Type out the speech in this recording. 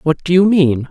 What do you mean?